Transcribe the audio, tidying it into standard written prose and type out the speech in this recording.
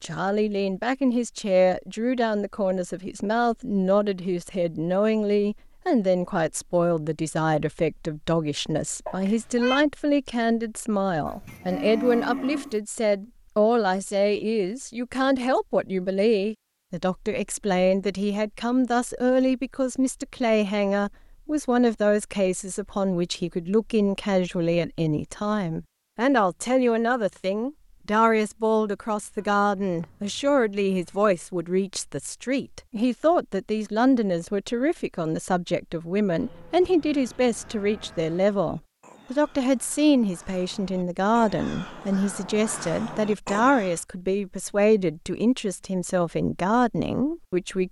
Charlie leaned back in his chair, drew down the corners of his mouth, nodded his head knowingly, and then quite spoiled the desired effect of doggishness by his delightfully candid smile. And Edwin, uplifted, said, "All I say is, you can't help what you believe." The doctor explained that he had come thus early because Mr. Clayhanger was one of those cases upon which he could look in casually at any time. "And I'll tell you another thing," Darius bawled across the garden. Assuredly his voice would reach the street. He thought that these Londoners were terrific on the subject of women, and he did his best to reach their level. The doctor had seen his patient in the garden, and he suggested that if Darius could be persuaded to interest himself in gardening, which we